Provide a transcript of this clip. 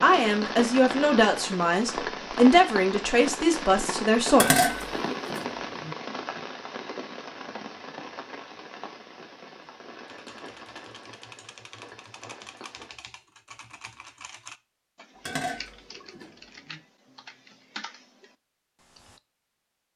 I am, as you have no doubt surmised, endeavoring to trace these busts to their source.